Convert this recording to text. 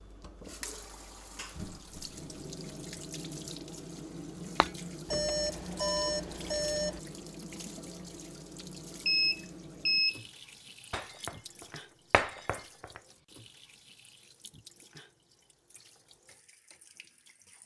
(no speech)